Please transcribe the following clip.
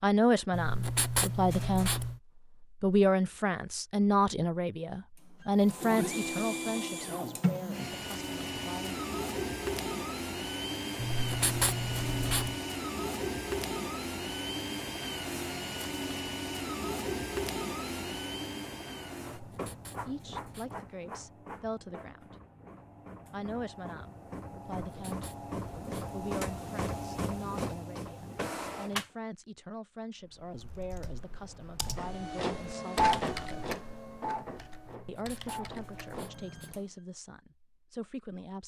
"I know it, madame," replied the Count. "But we are in France, and not in Arabia. And in France, eternal friendships are as rare as the custom of violent. Each, like the grapes, fell to the ground. "I know it, madame," replied the Count. "But we are in France, and not in Arabia. And in France, eternal friendships are as rare as the custom of dividing bread and salt with each other. The artificial temperature which takes the place of the sun, so frequently absent